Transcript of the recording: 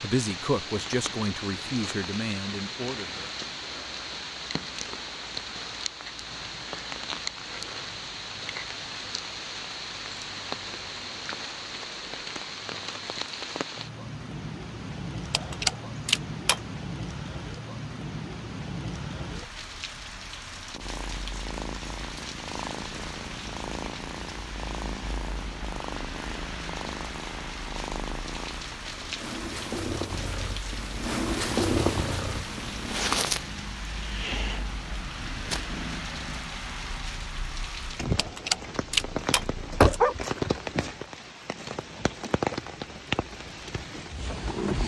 The busy cook was just going to refuse her demand and order her.